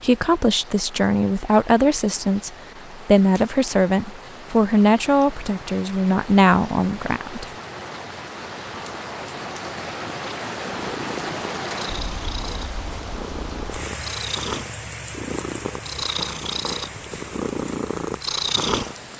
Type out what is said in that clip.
She accomplished this journey without other assistance than that of her servant, for her natural protectors were not now on the ground.